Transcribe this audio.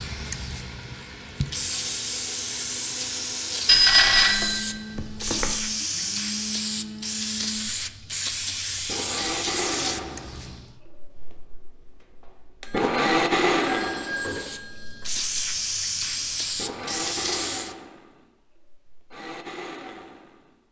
(no speech)